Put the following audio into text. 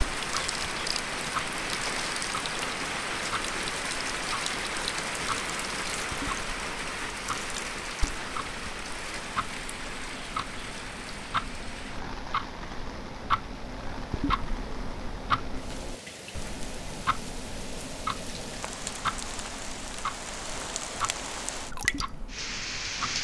(no speech)